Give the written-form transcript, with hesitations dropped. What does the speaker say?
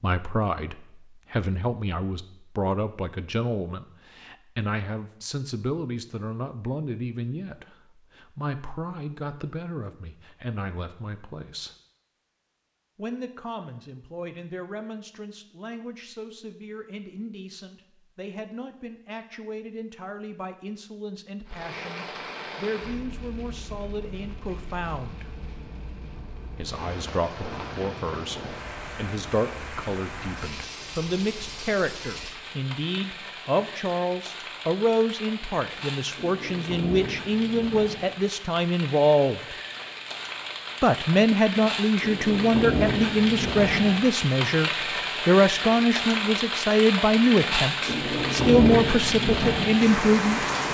my pride. Heaven help me, I was brought up like a gentlewoman, and I have sensibilities that are not blunted even yet. My pride got the better of me, and I left my place. When the Commons employed in their remonstrance language so severe and indecent, they had not been actuated entirely by insolence and passion. Their views were more solid and profound. His eyes dropped before hers, and his dark color deepened. From the mixed character, indeed, of Charles, arose in part the misfortunes in which England was at this time involved. But men had not leisure to wonder at the indiscretion of this measure. Their astonishment was excited by new attempts, still more precipitate and imprudent,